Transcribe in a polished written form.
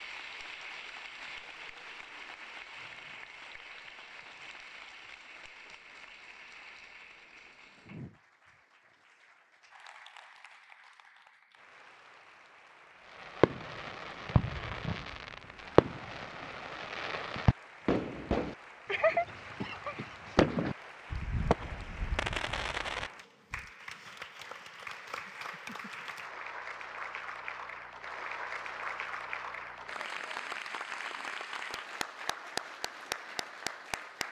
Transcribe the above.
(no speech)